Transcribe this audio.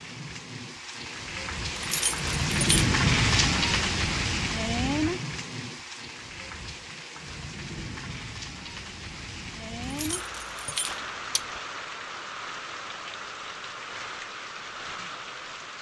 (no speech)